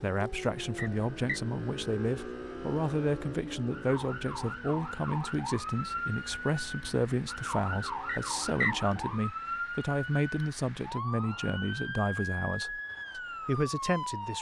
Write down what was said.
their abstraction from the objects among which they live, or rather their conviction that those objects have all come into existence in express subservience to fowls, has so enchanted me that I have made them the subject of many journeys at divers hours. Who has attempted this